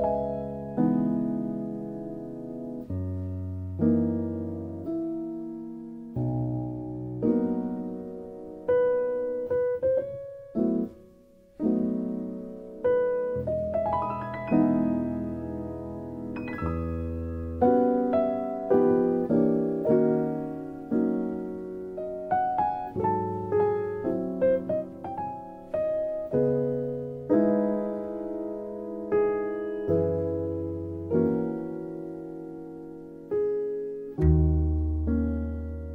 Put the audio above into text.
(no speech)